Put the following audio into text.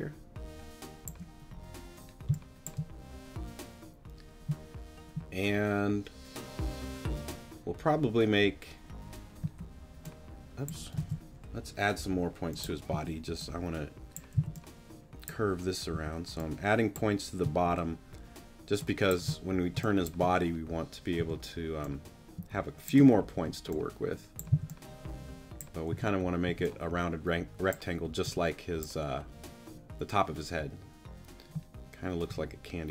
here. And we'll probably make, oops, let's add some more points to his body. I want to curve this around, so I'm adding points to the bottom just because when we turn his body we want to be able to have a few more points to work with, but we kind of want to make it a rounded rectangle just like his the top of his head. Kind of looks like a candy